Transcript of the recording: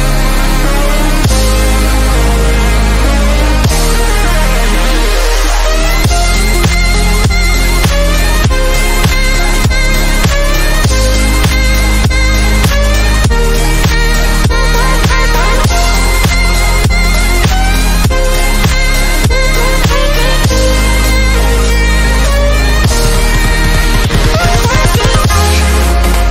(no speech)